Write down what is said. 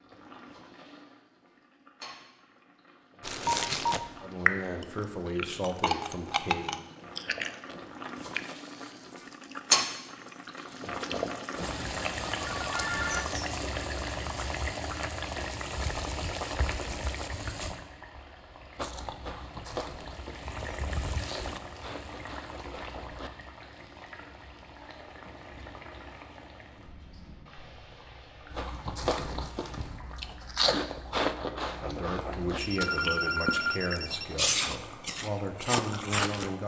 Suddenly and fearfully shouted from the cave. To which he had devoted much care and skill, while their tongues ran on in